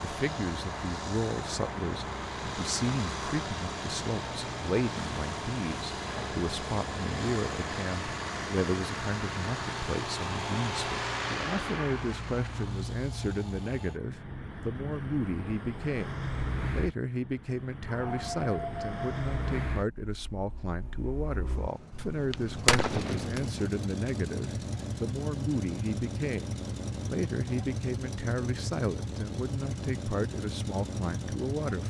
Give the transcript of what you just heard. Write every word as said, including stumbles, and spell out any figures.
The figures of these rural settlers could be seen creeping up the slopes, laden like bees, to a spot in the rear of the camp where there was a kind of marketplace on the greensward. The oftener this question was answered in the negative, the more moody he became. Later, he became entirely silent and would not take part in a small climb to a waterfall. The oftener this question was answered in the negative, the more moody he became. Later, he became entirely silent and would not take part in a small climb to a waterfall.